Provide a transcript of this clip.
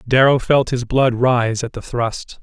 Darrow felt his blood rise at the thrust.